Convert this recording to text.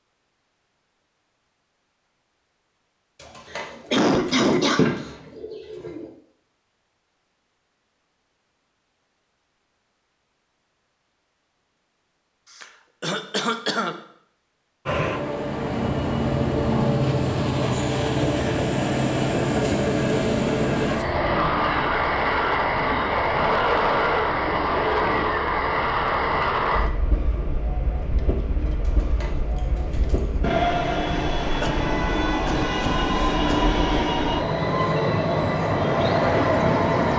(no speech)